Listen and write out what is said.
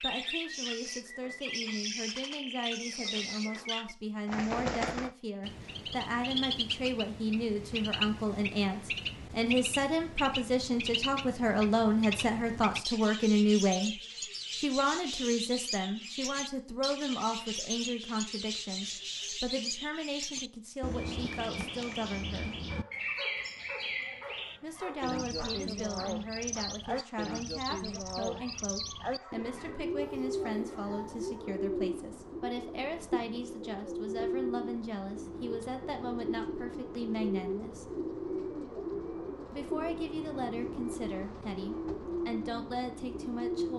But occasionally, since Thursday evening, her dim anxieties had been almost lost behind the more definite fear that Adam might betray what he knew to her uncle and aunt, and his sudden proposition to talk with her alone had set her thoughts to work in a new way. She wanted to resist them. She wanted to throw them off with angry contradictions, but the determination to conceal what she felt still governed her. Mr. Dalloway paid his bill and hurried out with his traveling cap, coat, and cloak, and Mr. Pickwick and his friends followed to secure their places. But if Aristides the Just was ever in love and jealous, he was at that moment not perfectly magnanimous. Before I give you the letter, consider, Hetty, and don't let it take too much hold